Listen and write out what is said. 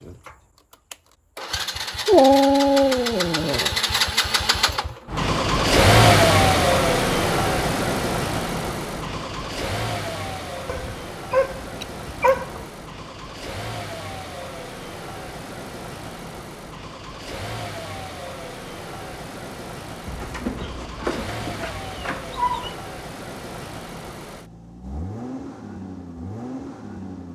(no speech)